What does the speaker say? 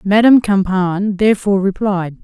Madame Campan therefore replied,